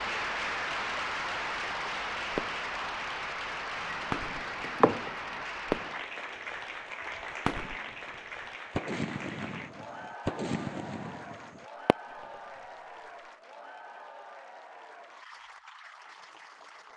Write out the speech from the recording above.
(no speech)